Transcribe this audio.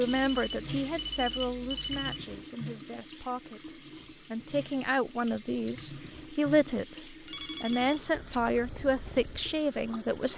remembered that he had several loose matches in his vest pocket, and taking out one of these, he lit it, and then set fire to a thick shaving that was